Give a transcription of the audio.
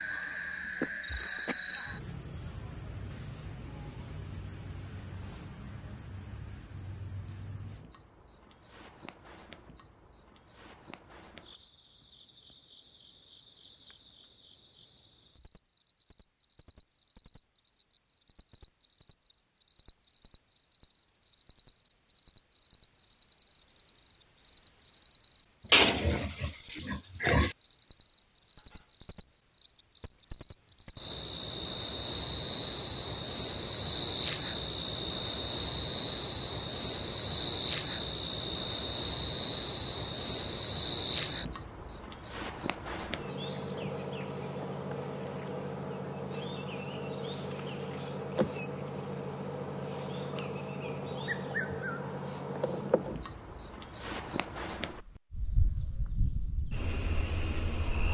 (no speech)